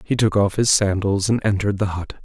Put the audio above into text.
He took off his sandals and entered the hut.